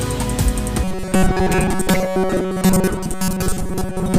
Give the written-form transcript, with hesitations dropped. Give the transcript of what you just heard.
(no speech)